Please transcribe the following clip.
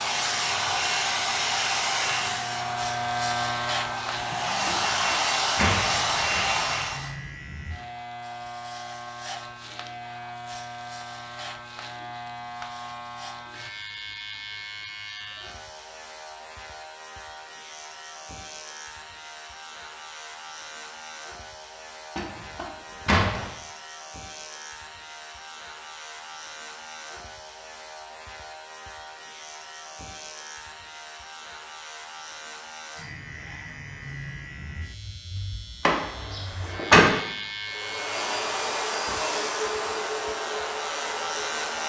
(no speech)